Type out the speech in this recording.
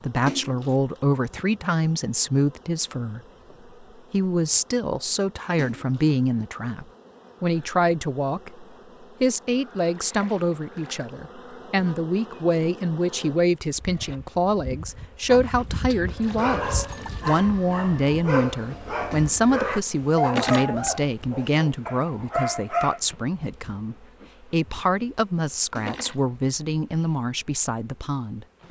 The Bachelor rolled over 3 times and smoothed his fur. He was still so tired from being in the trap. When he tried to walk, his 8 legs stumbled over each other, and the weak way in which he waved his pinching claw legs showed how tired he was. One warm day in winter, when some of the pussy willows made a mistake and began to grow because they thought spring had come, a party of muskrats were visiting in the marsh beside the pond.